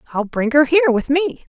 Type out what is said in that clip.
I'll bring her here with me.